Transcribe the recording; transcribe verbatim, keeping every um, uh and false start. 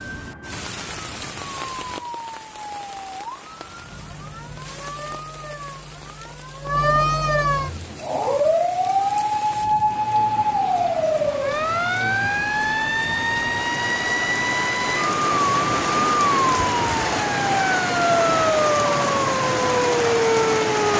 (no speech)